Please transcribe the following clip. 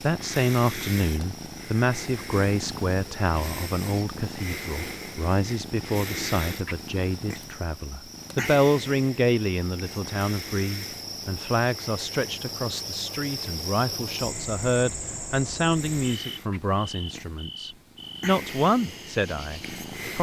That same afternoon, the massive grey square tower of an old cathedral rises before the sight of a jaded traveller. The bells ring gaily in the little town of Brieg, and flags are stretched across the street, and rifle shots are heard, and sounding music from brass instruments. "Not one," said I.